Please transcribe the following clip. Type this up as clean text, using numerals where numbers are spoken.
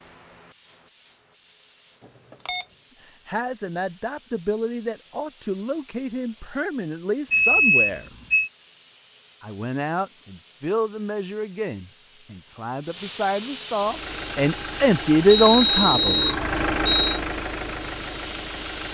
has an adaptability that ought to locate him permanently somewhere. I went out and filled the measure again, and climbed up the side of the stall and emptied it on top of it.